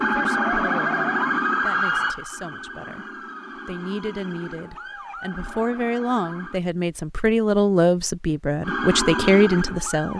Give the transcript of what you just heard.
There's some put a little more. That makes it taste so much better. They kneaded and kneaded, and before very long, they had made some pretty little loaves of bee bread, which they carried into the cells.